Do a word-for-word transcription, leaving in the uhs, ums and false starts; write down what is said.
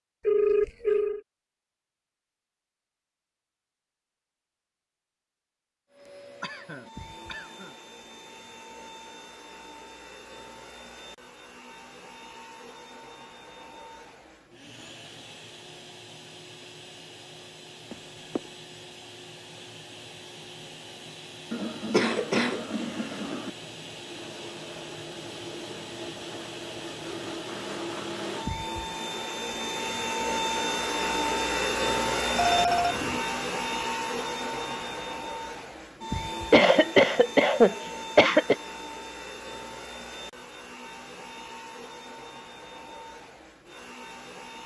(no speech)